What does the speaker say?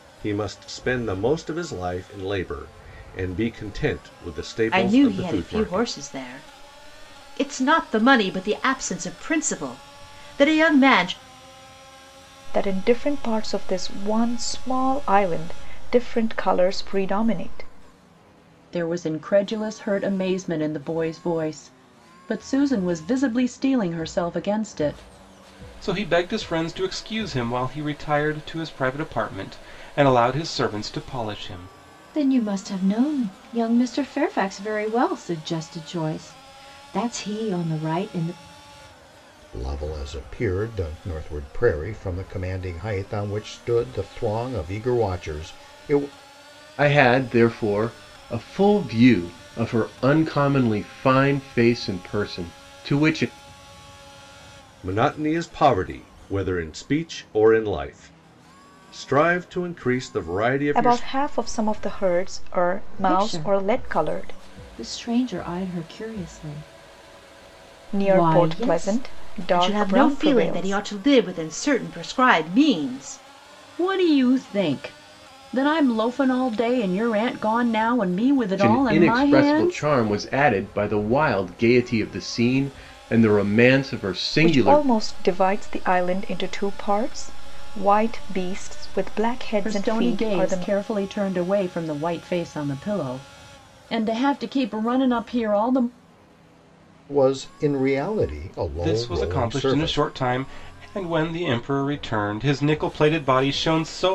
He must spend the most of his life in labor and be content with the staples of the food market. I knew he had a few horses there. It's not the money, but the absence of principle. That a young man... that in different parts of this one small island, different colors predominate. There was incredulous, hurt amazement in the boy's voice, but Susan was visibly steeling herself against it. So he begged his friends to excuse him while he retired to his private apartment and allowed his servants to polish him. Then you must have known young Mr. Fairfax very well, suggested Joyce. That's he on the right in the... Level as appeared the northward prairie from the commanding height on which stood the throng of eager watchers. I had, therefore, a full view of her uncommonly fine face and person, to which monotony is poverty, whether in speech or in life. Strive to increase the variety of About half of some of the herds are mouse or lead-colored. The stranger eyed her curiously. Near Port Pleasant, dark should have no feeling that he ought to live within certain prescribed means. What do you think? That I'm loafing all day and your aunt gone now and me with it all in my hands? An inexpressible charm was added by the wild gaiety of the scene and the romance of her singular... Which almost divides the island into two parts. White beasts with black heads and feet gaze carefully turned away from the white face on the pillow. And to have to keep running up here all the... was in reality a low This was accomplished in a short time, and when the Emperor returned, his nickel-plated body shone so